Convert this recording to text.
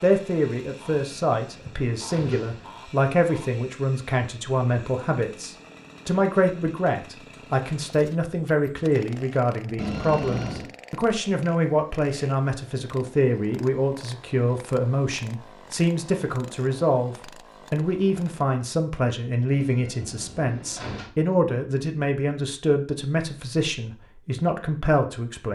Their theory at first sight appears singular, like everything which runs counter to our mental habits. To my great regret, I can state nothing very clearly regarding these problems. The question of knowing what place in our metaphysical theory we ought to secure for emotion seems difficult to resolve, and we even find some pleasure in leaving it in suspense, in order that it may be understood that a metaphysician is not compelled to explain